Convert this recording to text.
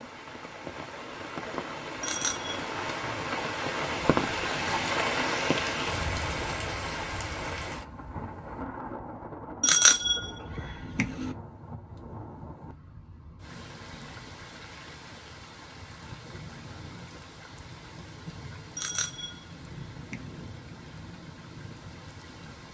(no speech)